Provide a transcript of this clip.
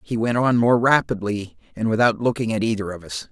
he went on more rapidly and without looking at either of us.